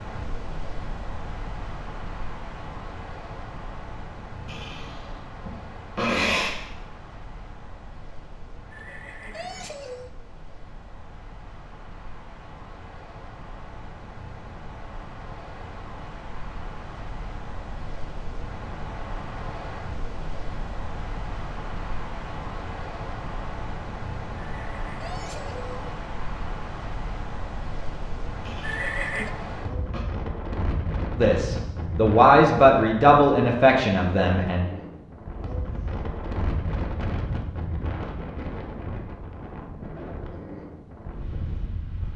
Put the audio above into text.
This, the wise but redouble in affection of them, and